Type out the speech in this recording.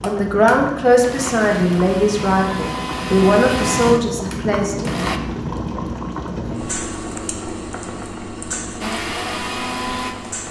On the ground close beside him lay his rifle, where one of the soldiers had placed it.